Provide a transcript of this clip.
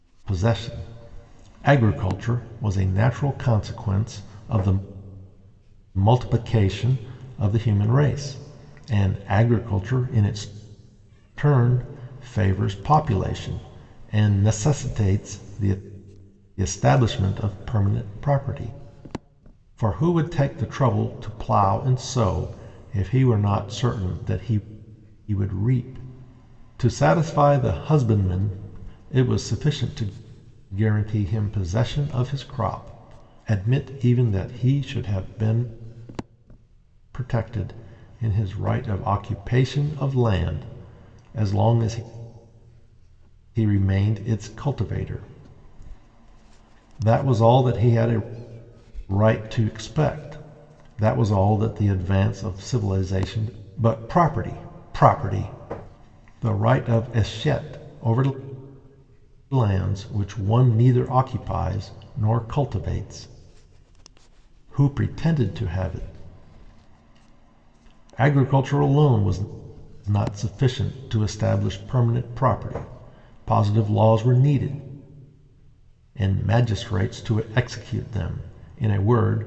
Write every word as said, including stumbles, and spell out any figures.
Possession. Agriculture was a natural consequence of the multiplication of the human race, and agriculture in its turn favors population and necessitates the establishment of permanent property. For who would take the trouble to plow and sow if he were not certain that he, he would reap? To satisfy the husbandman, it was sufficient to guarantee him possession of his crop, admit even that he should have been protected in his right of occupation of land as long as he, he remained its cultivator. That was all that he had a right to expect. That was all that the advance of civilization. But property, property, the right of escheat over the lands which one neither occupies nor cultivates. Who pretended to have it? Agriculture alone was not sufficient to establish permanent property. Positive laws were needed, and magistrates to execute them. In a word,